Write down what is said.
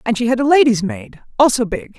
And she had a lady's maid, also big.